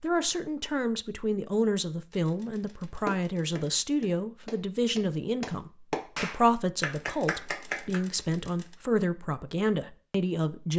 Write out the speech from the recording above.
There are certain terms between the owners of the film and the proprietors of the studio for the division of the income, the profits of the cult being spent on further propaganda. Of